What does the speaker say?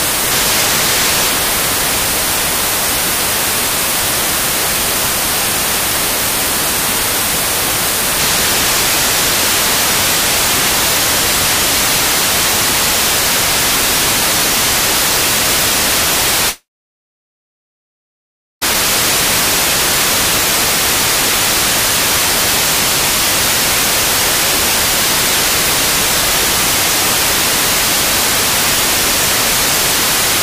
(no speech)